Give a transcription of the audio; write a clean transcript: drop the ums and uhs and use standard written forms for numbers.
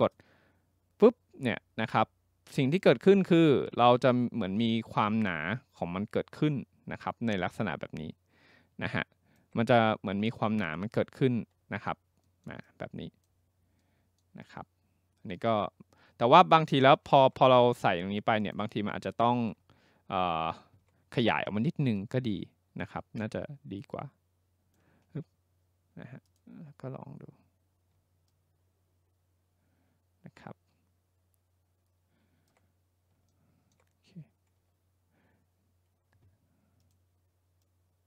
กดปุ๊บเนี่ยนะครับสิ่งที่เกิดขึ้นคือเราจะเหมือนมีความหนาของมันเกิดขึ้นนะครับในลักษณะแบบนี้นะฮะมันจะเหมือนมีความหนามันเกิดขึ้นนะครับแบบนี้นะครับอันนี้ก็แต่ว่าบางทีแล้วพอเราใส่ตรงนี้ไปเนี่ยบางทีมันอาจจะต้องขยายออกมานิดนึงก็ดีนะครับน่าจะดีกว่านะฮะก็ลองดูนะครับ